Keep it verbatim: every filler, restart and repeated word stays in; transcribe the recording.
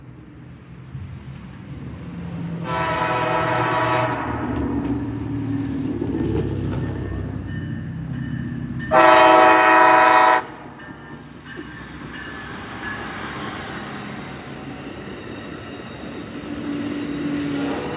(no speech)